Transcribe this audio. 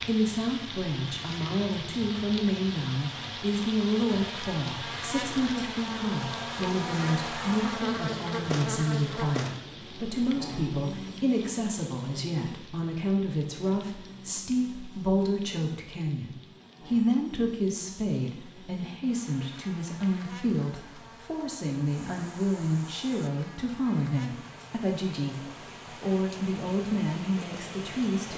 In the South Branch, a mile or two from the main valley, is the Illilouette Fall, 600 feet high, one of the most beautiful of all lakes in Lake Kwai, but to most people inaccessible as yet on account of its rough, steep, boulder-choked canyon. He then took his spade and hastened to his own field, forcing the unwilling Shiro to follow him. Akajiji, or the old man who makes the trees